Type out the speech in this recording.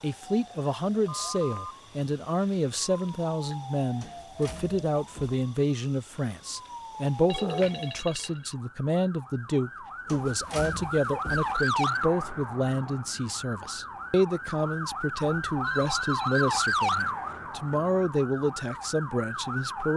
A fleet of 100 sail and an army of 7,000 men were fitted out for the invasion of France, and both of them entrusted to the command of the Duke, who was altogether unacquainted both with land and sea service. Today the Commons pretend to wrest his minister from him. Tomorrow they will attack some branch of his parade.